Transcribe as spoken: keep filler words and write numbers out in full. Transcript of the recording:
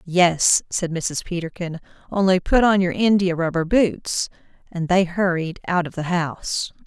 "Yes," said Missus Peterkin, "only put on your India rubber boots." And they hurried out of the house.